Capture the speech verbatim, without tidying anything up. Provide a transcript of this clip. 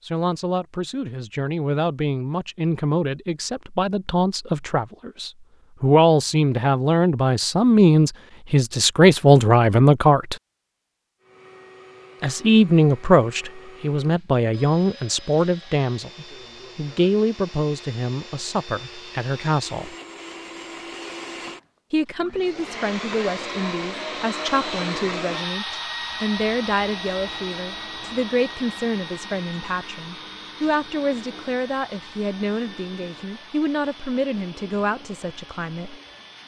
Sir Launcelot pursued his journey without being much incommoded except by the taunts of travelers, who all seemed to have learned by some means his disgraceful drive in the cart. As evening approached, he was met by a young and sportive damsel, who gaily proposed to him a supper at her castle. He accompanied his friend to the West Indies as chaplain to his regiment, and there died of yellow fever, to the great concern of his friend and patron, who afterwards declared that if he had known of the engagement, he would not have permitted him to go out to such a climate.